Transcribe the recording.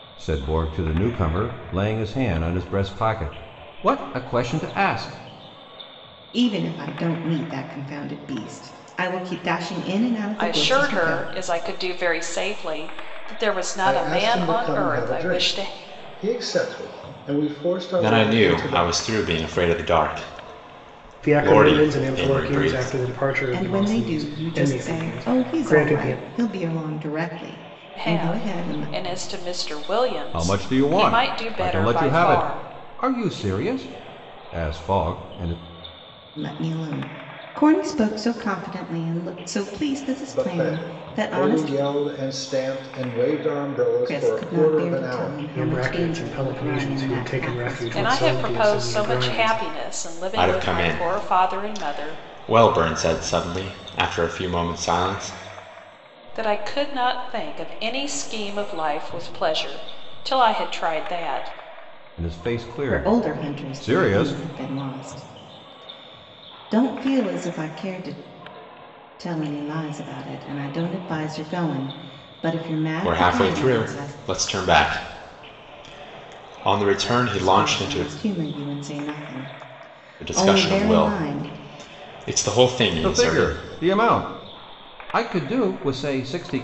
said Borg to the newcomer, laying his hand on his breast pocket. "What a question to ask!" "Even if I don't meet that confounded beast, I will keep dashing in and out of the woods." I assured her, as I could do very safely, that there was not a man on earth I wished to... He accepted, and we forced our... Then I knew I was through being afraid of the dark. The Achaemenians and Amphilochians, after the departure of the when they do, you just say, "Oh, he's all right. He'll be along directly." And go ahead and as to Mr. Williams, how much do you want? He might do better by far. Are you serious? Asked Fogg, and let me alone. Corny spoke so confidently and looked so pleased with his plan that honest yelled and stamped and waved our umbrellas for a quarter of an hour. The Ambracians and Peloponnesians who had taken refuge. And I had proposed so much happiness in living with my poor father and mother. Well, Burns said suddenly, after a few moments' silence, that I could not think of any scheme of life with pleasure till I had tried that. And his face cleared. For older hunters, serious? Have been lost. Don't feel as if I cared to tell any lies about it, and I don't advise your going. But if you're mad, we're halfway through. Let's turn back. On the return, he launched into a discussion of will. It's the whole thing, he inserted. The amount. I could do with, say, 60